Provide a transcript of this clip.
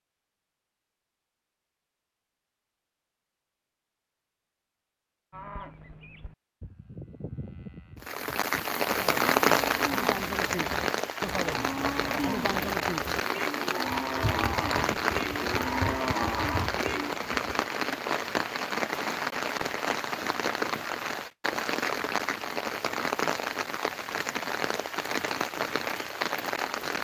(no speech)